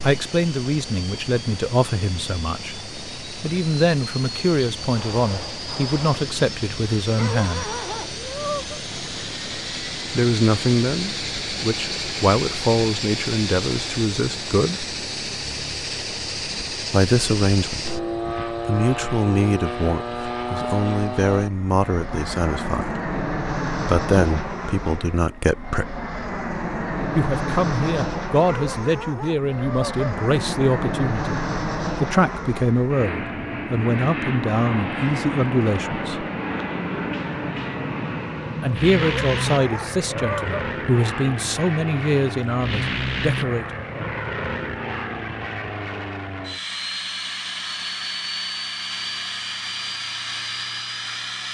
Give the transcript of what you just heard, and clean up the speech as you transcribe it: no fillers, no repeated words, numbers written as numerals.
I explained the reasoning which led me to offer him so much, but even then, from a curious point of honour, he would not accept it with his own hand. There is nothing, then, which, while it follows nature, endeavours to resist good? By this arrangement, the mutual need of warmth is only very moderately satisfied. But then, people do not get pricked. You have come here, God has led you here, and you must embrace the opportunity. The track became a road, and went up and down in easy undulations. And here at your side is this gentleman, who has been so many years in armies, decorated.